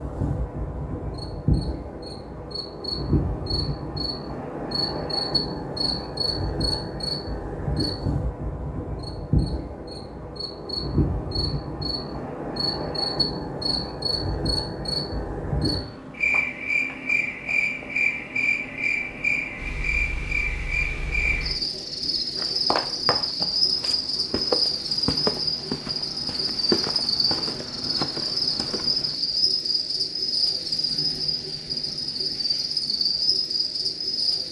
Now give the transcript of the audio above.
(no speech)